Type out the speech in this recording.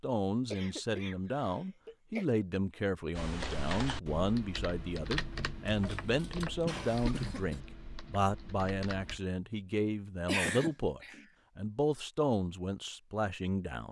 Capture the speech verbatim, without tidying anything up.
stones and setting them down, he laid them carefully on the ground, one beside the other, and bent himself down to drink. But by an accident he gave them a little push, and both stones went splashing down.